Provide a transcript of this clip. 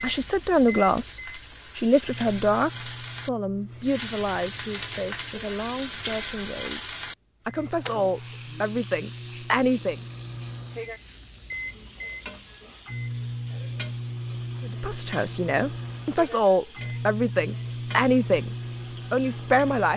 As she sat there on the glass, she lifted her dark, solemn, beautiful eyes to his face with a long, searching gaze. "I confess all, everything, anything." "The post house, you know. Confess all, everything, anything. Only spare my life.